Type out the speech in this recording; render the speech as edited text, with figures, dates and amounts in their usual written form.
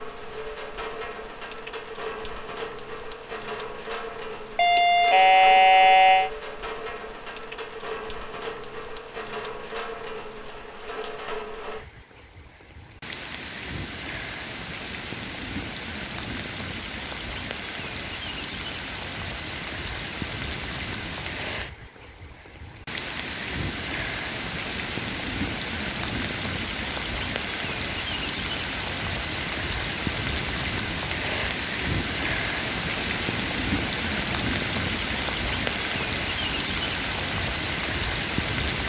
(no speech)